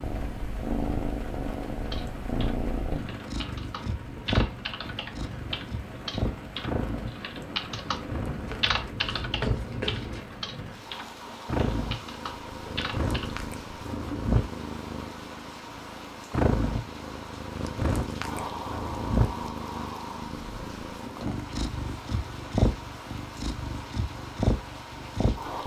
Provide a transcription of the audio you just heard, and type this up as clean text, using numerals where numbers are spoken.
(no speech)